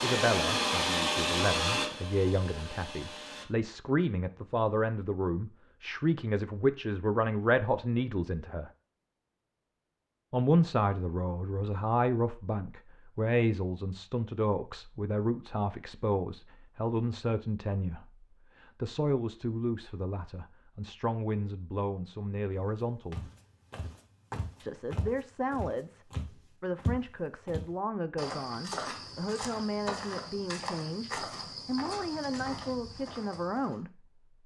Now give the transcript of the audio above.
Isabella, I believe she was 11, a year younger than Kathy, lay screaming at the farther end of the room, shrieking as if witches were running red-hot needles into her. On one side of the road rose a high, rough bank, where hazels and stunted oaks, with their roots half exposed, held uncertain tenure. The soil was too loose for the latter, and strong winds had blown some nearly horizontal. Just as their salads, for the French cooks had long ago gone, the hotel management being changed, and Molly had a nice little kitchen of her own.